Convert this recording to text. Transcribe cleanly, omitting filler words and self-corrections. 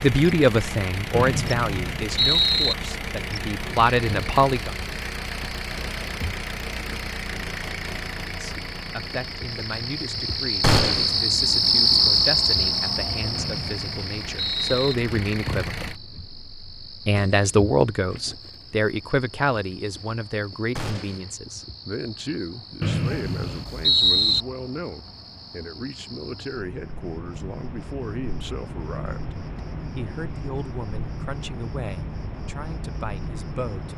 The beauty of a thing, or its value, is no force that can be plotted in a polygon. Affect in the minutest degree its vicissitudes or destiny at the hands of physical nature, so they remain equivocal. And as the world goes, their equivocality is one of their great conveniences. Then, too, this fame as a plainsman was well known, and it reached military headquarters long before he himself arrived. He heard the old woman crunching away, trying to bite his bow to